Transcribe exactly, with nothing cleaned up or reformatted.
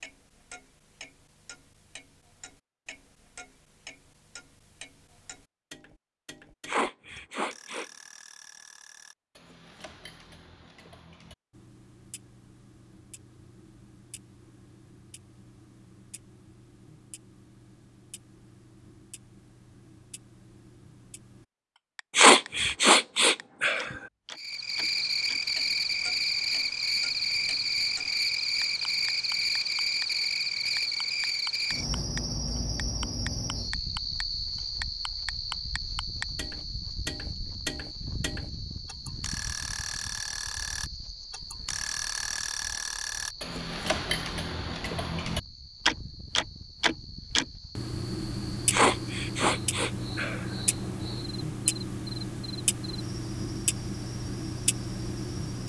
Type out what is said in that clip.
(no speech)